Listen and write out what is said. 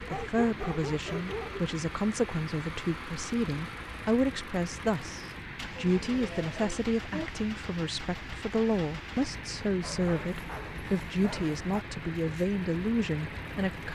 The third proposition, which is a consequence of the two preceding, I would express thus. Duty is the necessity of acting from respect for the law, must so serve it. If duty is not to be a vain delusion and a